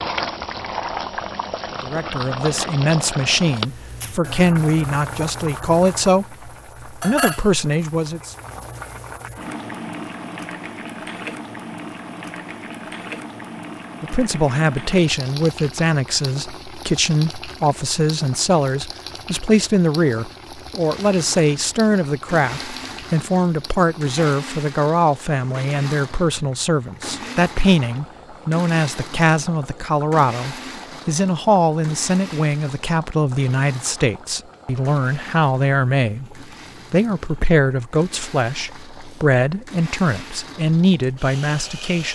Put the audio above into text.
Director of this immense machine, for can we not justly call it so? Another personage was its... The principal habitation, with its annexes, kitchen, offices, and cellars, was placed in the rear, or let us say stern of the craft, and formed a part reserved for the Garral family and their personal servants. That painting, known as the Chasm of the Colorado, is in a hall in the Senate wing of the Capitol of the United States. We learn how they are made. They are prepared of goat's flesh, bread, and turnips, and kneaded by mastication.